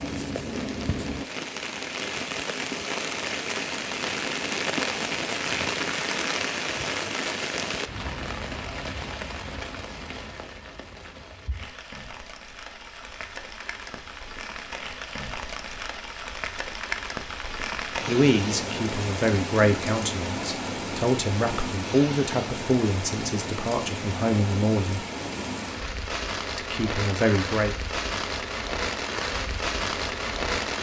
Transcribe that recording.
Louise, keeping a very grave countenance, told him rapidly all that had befallen since his departure from home in the morning. Keeping a very grave